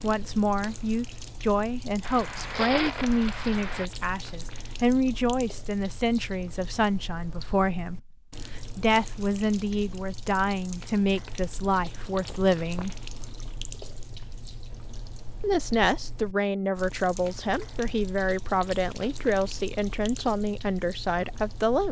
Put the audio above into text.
Once more, youth, joy, and hope sprang from the phoenix's ashes and rejoiced in the centuries of sunshine before him. Death was indeed worth dying to make this life worth living. In this nest, the rain never troubles him, for he very providently drills the entrance on the underside of the limb.